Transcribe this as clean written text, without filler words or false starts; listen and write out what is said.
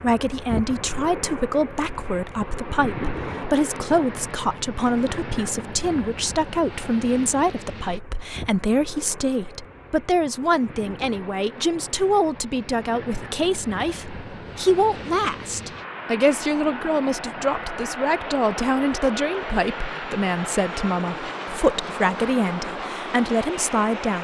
Raggedy Andy tried to wiggle backward up the pipe, but his clothes caught upon a little piece of tin which stuck out from the inside of the pipe, and there he stayed. But there's one thing anyway, Jim's too old to be dug out with a case knife. He won't last. I guess your little girl must have dropped this rag doll down into the drain pipe, the man said to Mama. Foot of Raggedy Andy, and let him slide down.